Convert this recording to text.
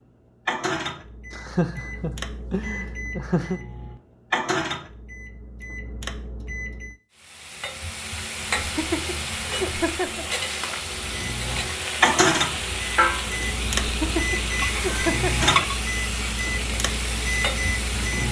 (no speech)